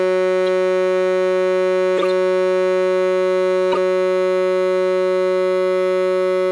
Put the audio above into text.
(no speech)